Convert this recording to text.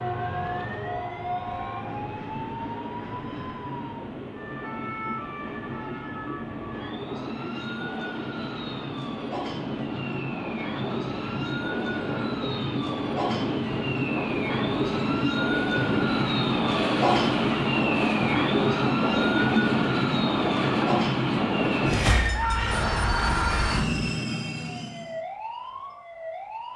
(no speech)